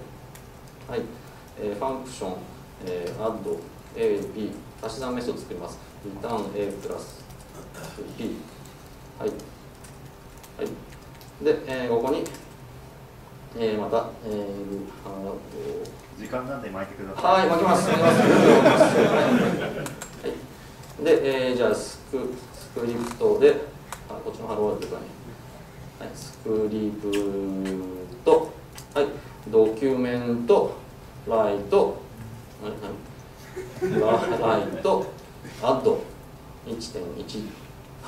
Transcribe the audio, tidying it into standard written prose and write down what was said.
はい、ファンクション、add a、b、足し算メソッド作ります。リターン a プラス b。はい。はい。で、ここに、また、時間なんで巻いてください。はい、巻きます。はい。で、じゃあスクリプトで、こっちのハローワールドですかね。はい、スクリプト、はい、ドキュメント、ライト、ライト、アッド 1.1